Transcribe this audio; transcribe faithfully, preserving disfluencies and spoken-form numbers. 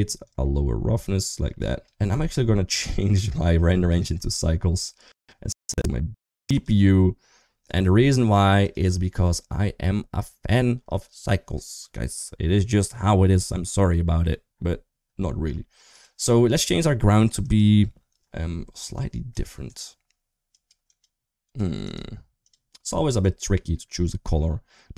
It's a lower roughness like that. And I'm actually going to change my render range into cycles and set my G P U. And the reason why is because I am a fan of cycles, guys. It is just how it is. I'm sorry about it, but not really. So let's change our ground to be um, slightly different. Hmm. It's always a bit tricky to choose a color,